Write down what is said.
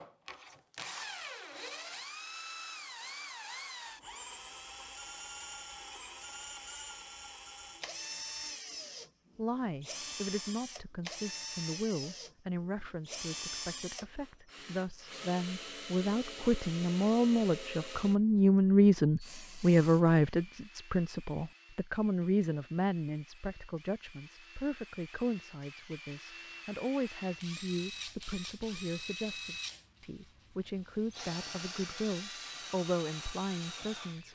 Lie, if it is not to consist in the will and in reference to its expected effect. Thus, then, without quitting the moral knowledge of common human reason, we have arrived at its principle. The common reason of man in its practical judgments perfectly coincides with this, and always has in view the principle here suggested, which includes that of a good will, although implying certain